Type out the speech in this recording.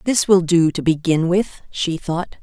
This will do to begin with, she thought.